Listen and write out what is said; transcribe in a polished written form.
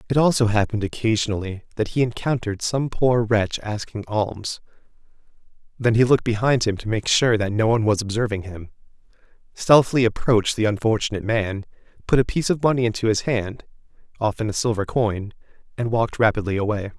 It also happened occasionally that he encountered some poor wretch asking alms. Then he looked behind him to make sure that no one was observing him, stealthily approached the unfortunate man, put a piece of money into his hand, often a silver coin, and walked rapidly away.